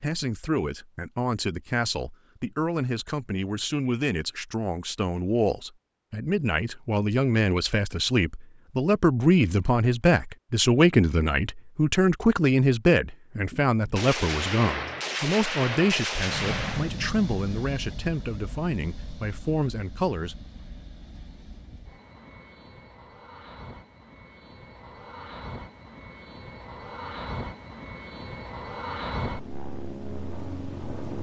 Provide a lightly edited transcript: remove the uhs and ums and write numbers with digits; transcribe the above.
Passing through it and on to the castle, the Earl and his company were soon within its strong stone walls. At midnight, while the young man was fast asleep, the leper breathed upon his back. This awakened the knight, who turned quickly in his bed and found that the leper was gone. The most audacious pencil might tremble in the rash attempt of defining, by forms and colors,